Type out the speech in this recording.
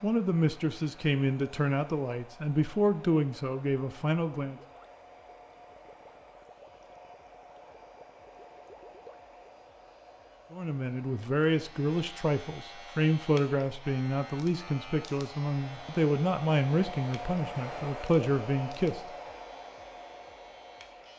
One of the mistresses came in to turn out the lights, and before doing so gave a final glance. Ornamented with various girlish trifles, framed photographs being not the least conspicuous among them, but they would not mind risking their punishment for the pleasure of being kissed.